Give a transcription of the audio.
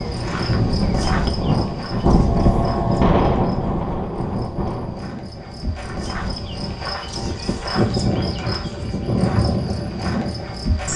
(no speech)